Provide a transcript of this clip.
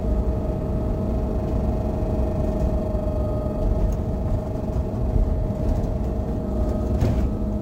(no speech)